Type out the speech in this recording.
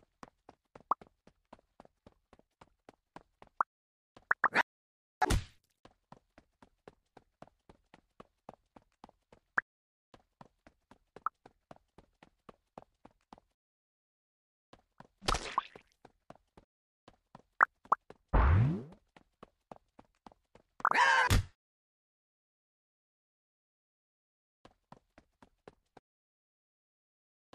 (no speech)